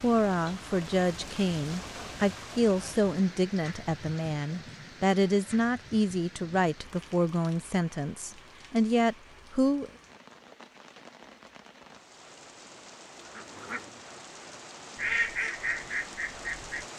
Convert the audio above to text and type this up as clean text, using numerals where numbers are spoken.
Quora for Judge Kane. I feel so indignant at the man that it is not easy to write the foregoing sentence, and yet who